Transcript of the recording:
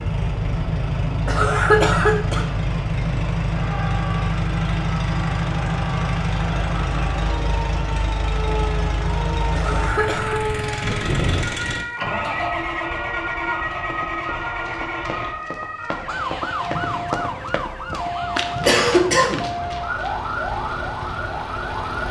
(no speech)